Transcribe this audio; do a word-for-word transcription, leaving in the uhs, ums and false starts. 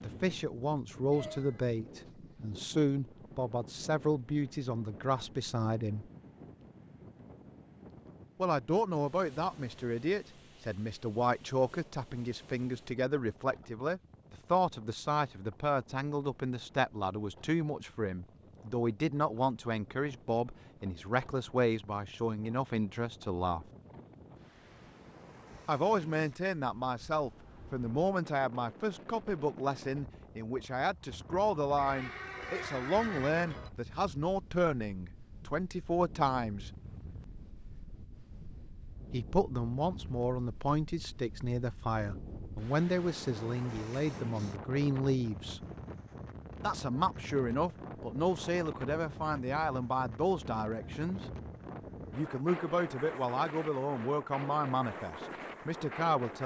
The fish at once rose to the bait, and soon Bob had several beauties on the grass beside him. "Well, I don't know about that, Mister Idiot," said Mister Whitechoker, tapping his fingers together reflectively. The thought of the sight of the pair tangled up in the step ladder was too much for him, though he did not want to encourage Bob in his reckless ways by showing enough interest to laugh. "I've always maintained that myself, from the moment I had my first copybook lesson in which I had to scrawl the line, 'It's a long lane that has no turning,' twenty-four times." He put them once more on the pointed sticks near the fire, and when they were sizzling he laid them on the green leaves. "That's a map sure enough, but no sailor could ever find the island by those directions. You can look about a bit while I go below and work on my manifest. Mister Carr will tell